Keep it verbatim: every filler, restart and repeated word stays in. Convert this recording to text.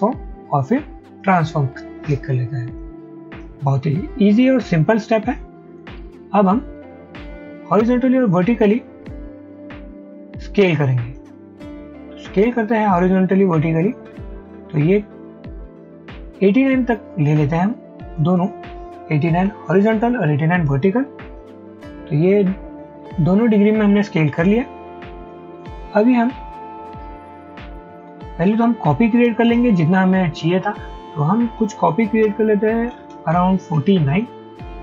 तो और फिर ट्रांसफॉर्म क्लिक कर लेते हैं। बहुत ही इजी और सिंपल स्टेप है। अब हम हॉरिजॉन्टली और वर्टिकली स्केल करेंगे। स्केल करते हैं हॉरिजॉन्टली वर्टिकली, तो ये नवासी तक ले लेते हैं हम दोनों, नवासी हॉरिजॉन्टल और नवासी वर्टिकल। तो ये दोनों डिग्री में हमने स्केल कर लिया। अभी हम पहले तो हम कॉपी क्रिएट कर लेंगे जितना हमें चाहिए था, तो हम कुछ कॉपी क्रिएट कर लेते हैं अराउंड उनचास।